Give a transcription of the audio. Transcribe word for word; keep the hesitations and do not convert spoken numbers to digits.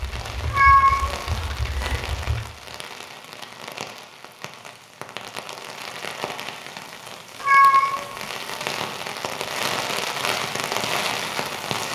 (no speech)